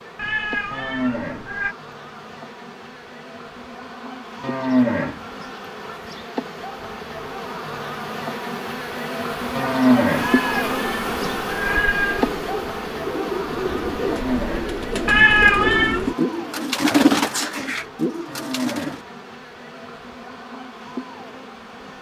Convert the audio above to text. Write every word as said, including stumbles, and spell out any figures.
(no speech)